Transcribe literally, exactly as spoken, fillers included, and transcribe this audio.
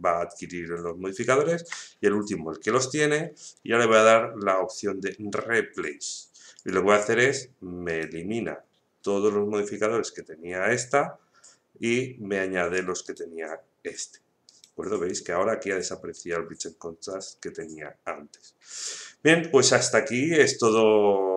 va a adquirir los modificadores, y el último el que los tiene, y ahora le voy a dar la opción de Replace. Y lo que voy a hacer es, me elimina todos los modificadores que tenía esta y me añade los que tenía este. ¿De acuerdo? Veis que ahora aquí ha desaparecido el Bridge and Contrast que tenía antes. Bien, pues hasta aquí es todo.